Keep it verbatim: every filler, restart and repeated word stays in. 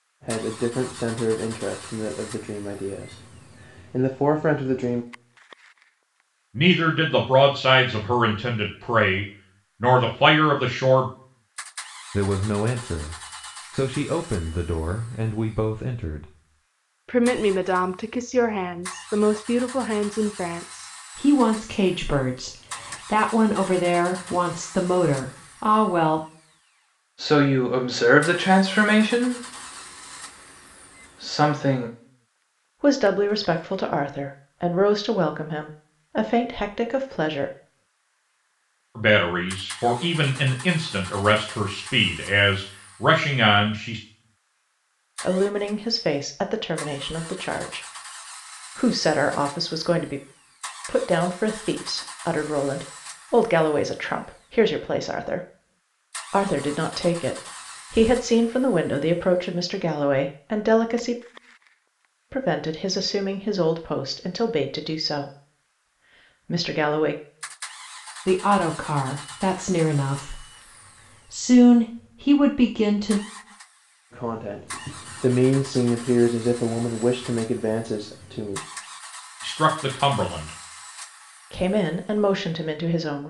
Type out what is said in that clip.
has a different center of interest from that of the dream ideas. In the forefront of the dream, neither did the broadsides of her intended prey, nor the fire of the shore. There was no answer, so she opened the door, and we both entered. Permit me, madame, to kiss your hands, the most beautiful hands in France. He wants cage birds. That one over there wants the motor. Ah, well. So you observe the transformation? Something was doubly respectful to Arthur, and rose to welcome him, a faint hectic of pleasure. Batteries, for even an instant arrest her speed, as, rushing on, she illumining his face at the termination of the charge. Who said our office was going to be put down for thieves? Uttered Roland. Old Galloway's a trump. Here's your place, Arthur. Arthur did not take it. He had seen from the window the approach of Mister Galloway, and delicacy prevented his assuming his old post until bade to do so. Mister Galloway. The auto car. That's near enough. Soon he would begin to content. The main scene appears as if a woman wished to make advances to me. Struck the Cumberland. Came in and motioned him into his own